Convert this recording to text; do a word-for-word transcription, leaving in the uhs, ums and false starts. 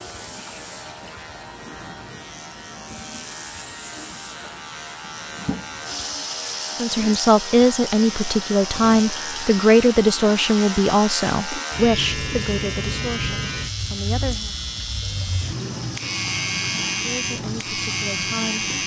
Spencer himself is, at any particular time, the greater the distortion will be also. Wish, the greater the distortion. On the other hand, is at any particular time